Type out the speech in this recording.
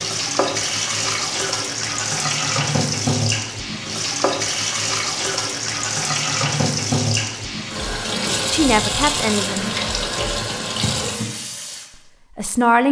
She never kept anything. A snarling